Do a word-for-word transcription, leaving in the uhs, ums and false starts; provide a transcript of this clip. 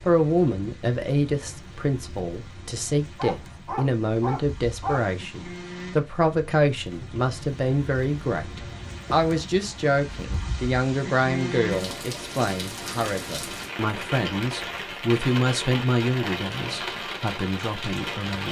For a woman of Edith's principle to seek death in a moment of desperation, the provocation must have been very great. "I was just joking," the younger Graham girl explained hurriedly. "My friends, with whom I spent my younger days, have been dropping around